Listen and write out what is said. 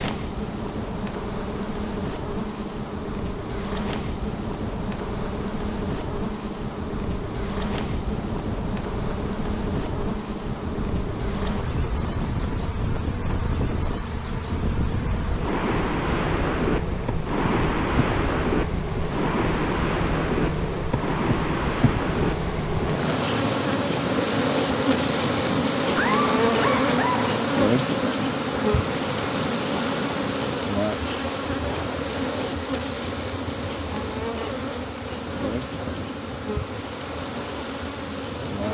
(no speech)